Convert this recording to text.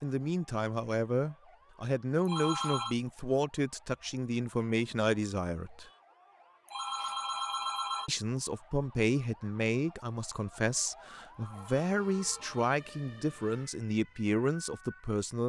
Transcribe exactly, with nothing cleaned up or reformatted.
In the meantime, however, I had no notion of being thwarted touching the information I desired. The nations of Pompeii had made, I must confess, a very striking difference in the appearance of the personal